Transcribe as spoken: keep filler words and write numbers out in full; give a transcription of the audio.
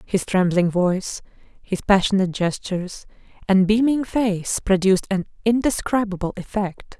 His trembling voice, his passionate gestures, and beaming face produced an indescribable effect.